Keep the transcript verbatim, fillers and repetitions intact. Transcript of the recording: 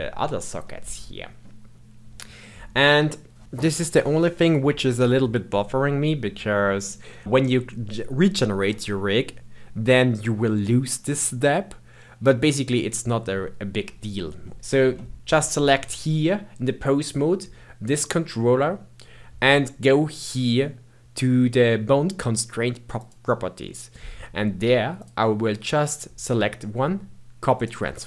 other sockets here. And this is the only thing which is a little bit bothering me, because when you regenerate your rig, then you will lose this step, but basically it's not a, a big deal. So just select here in the pose mode this controller and go here to the bone constraint prop properties, and there I will just select one copy transfer.